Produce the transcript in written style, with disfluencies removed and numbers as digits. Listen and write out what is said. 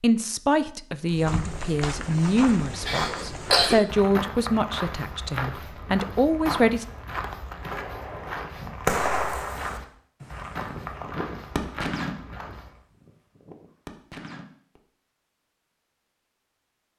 In spite of the young peer's numerous faults, Sir George was much attached to him, and always ready to...